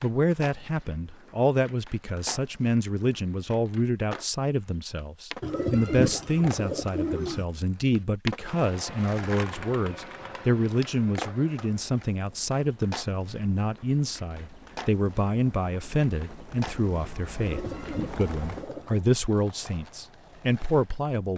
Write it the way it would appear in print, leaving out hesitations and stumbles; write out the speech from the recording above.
But where that happened, all that was because such men's religion was all rooted outside of themselves, in the best things outside of themselves indeed, but because, in our Lord's words, their religion was rooted in something outside of themselves and not inside, they were by and by offended and threw off their faith. Goodwin. Are this world's saints. And poor Pliable